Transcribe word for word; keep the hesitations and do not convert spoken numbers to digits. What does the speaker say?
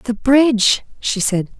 The bridge, she said.